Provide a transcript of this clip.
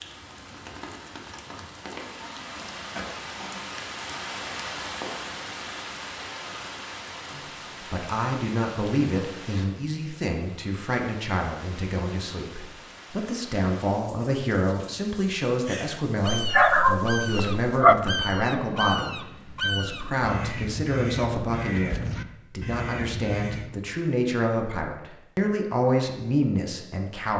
But I do not believe it is an easy thing to frighten a child into going to sleep. But this downfall of a hero simply shows that Esquemeling, although he was a member of the piratical body and was proud to consider himself a buccaneer, did not understand the true nature of a pirate. Nearly always meanness and cowardice